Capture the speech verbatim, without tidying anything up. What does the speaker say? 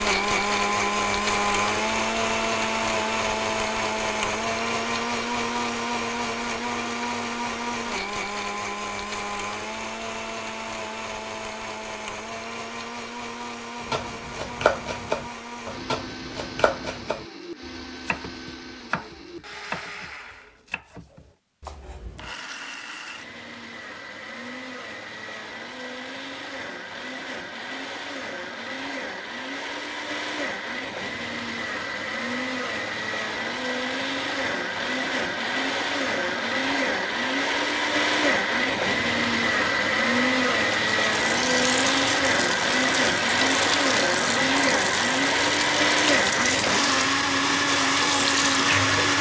(no speech)